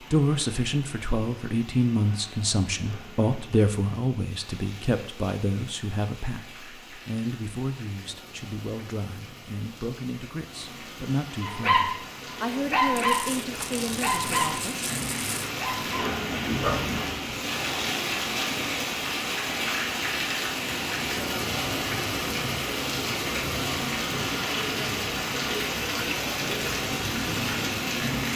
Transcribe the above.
store sufficient for 12 or 18 months' consumption, ought therefore always to be kept by those who have a pack, and before used should be well dried and broken into grits, but not too fine. I heard of her at its agency and register office.